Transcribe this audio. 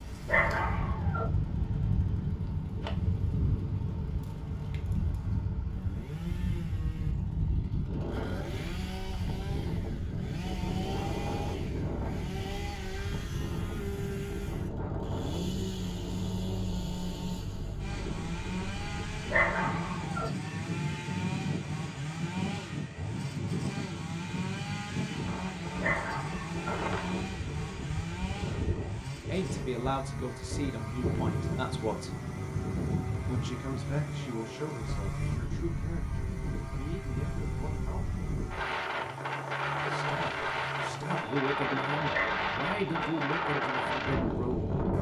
To be allowed to go to Seed on Viewpoint, that's what. When she comes back, she will show herself her true character. We need to get her more powerful. Stop. You wake up in the camera. Why did you look into the forbidden road?